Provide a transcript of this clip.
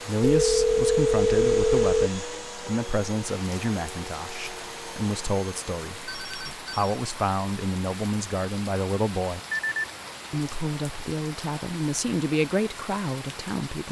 Milius was confronted with the weapon in the presence of Major Macintosh and was told its story, how it was found in the nobleman's garden by the little boy. We pulled up at the old tavern, and there seemed to be a great crowd of town people